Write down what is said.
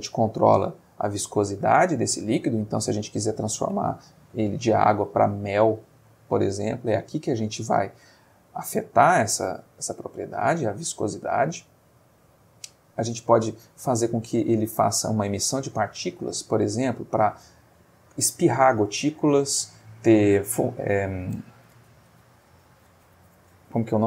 gente controla a viscosidade desse líquido, então se a gente quiser transformar ele de água para mel, por exemplo, é aqui que a gente vai afetar essa propriedade, a viscosidade. A gente pode fazer com que ele faça uma emissão de partículas, por exemplo, para espirrar gotículas, ter... como que é o nome?